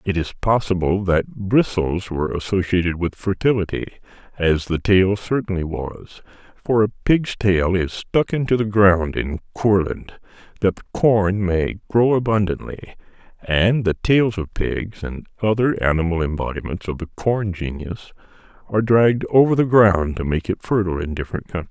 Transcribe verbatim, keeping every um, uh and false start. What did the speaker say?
It is possible that bristles were associated with fertility, as the tail certainly was, for a pig's tail is stuck into the ground in Courland, that corn may grow abundantly, and the tails of pigs and other animal embodiments of the corn genius are dragged over the ground to make it fertile in different countries.